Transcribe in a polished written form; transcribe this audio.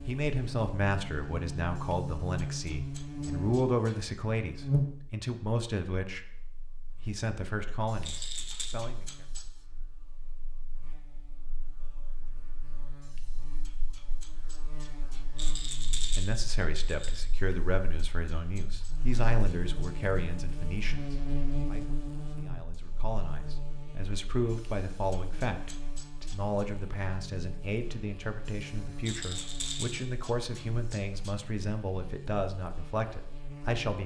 He made himself master of what is now called the Hellenic Sea, and ruled over the Cyclades, into most of which he sent the first colonies, spelling the a necessary step to secure the revenues for his own use. These islanders were Carians and Phoenicians. The islands were colonized, as was proved by the following fact. Knowledge of the past as an aid to the interpretation of the future, which in the course of human things must resemble if it does not reflect it. I shall be